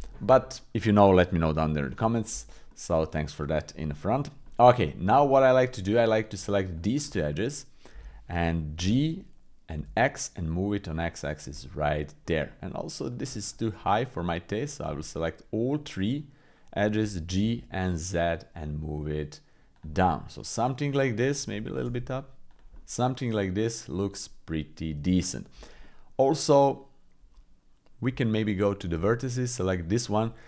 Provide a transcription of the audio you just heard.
But if you know, let me know down there in the comments. So thanks for that in the front. Okay, now what I like to do, I like to select these two edges and G and X and move it on X-axis right there. And also this is too high for my taste, so I will select all three edges, G and Z, and move it down. So something like this, maybe a little bit up. Something like this looks pretty decent. Also, we can maybe go to the vertices, select this one,